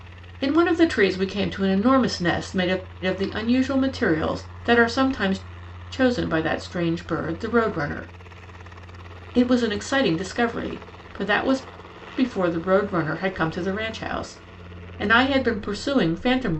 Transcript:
In one of the trees we came to an enormous nest made of the unusual materials that are sometimes chosen by that strange bird, the road runner. It was an exciting discovery, for that was before the road runner had come to the ranch house, and I had been pursuing phantom